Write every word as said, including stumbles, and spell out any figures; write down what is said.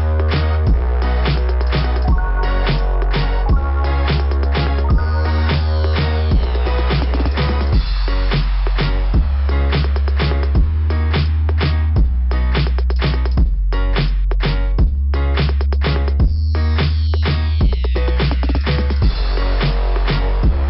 (no speech)